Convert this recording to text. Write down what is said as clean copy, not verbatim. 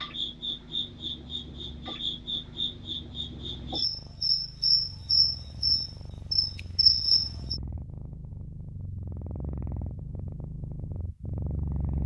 (no speech)